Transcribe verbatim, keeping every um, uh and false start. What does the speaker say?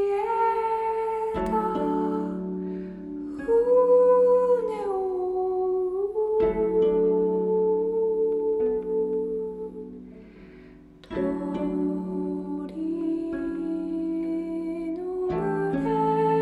(no speech)